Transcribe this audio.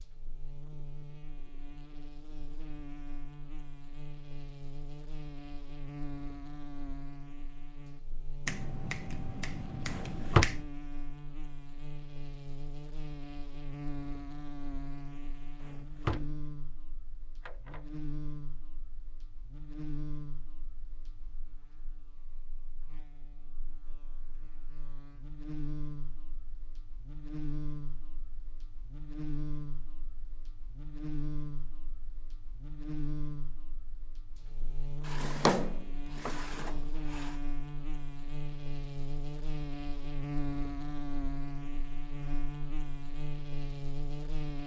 (no speech)